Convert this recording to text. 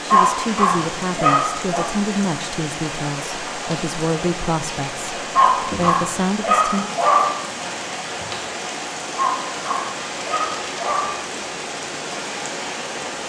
He was too busy with happiness to have attended much to his details of his worldly prospects, but at the sound of his timid